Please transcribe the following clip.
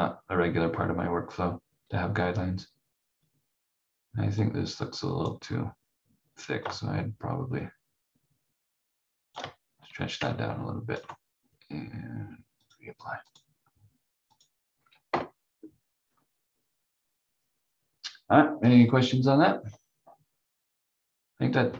not a regular part of my workflow to have guidelines. I think this looks a little too thick, so I'd probably stretch that down a little bit and reapply. All right, any questions on that? I think that